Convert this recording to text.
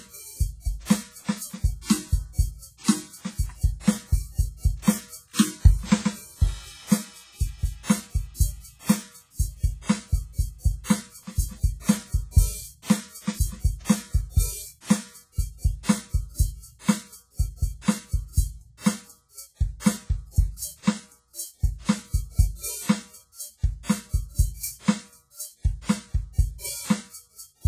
(no speech)